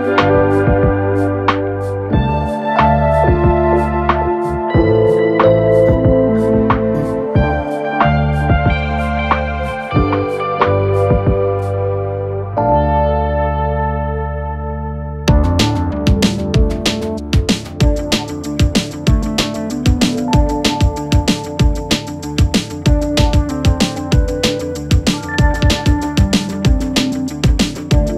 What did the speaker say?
(no speech)